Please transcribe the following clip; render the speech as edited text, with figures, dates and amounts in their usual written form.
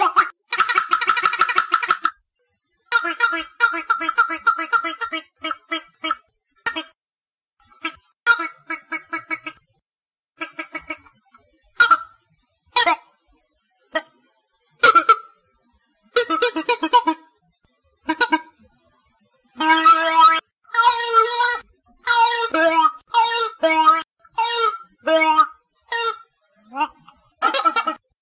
(no speech)